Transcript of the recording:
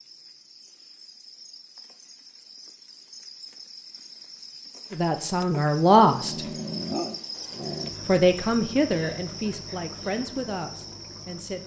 That song are lost. For they come hither and feast like friends with us, and sit